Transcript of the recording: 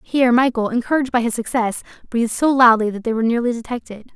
Here, Michael, encouraged by his success, breathed so loudly that they were nearly detected.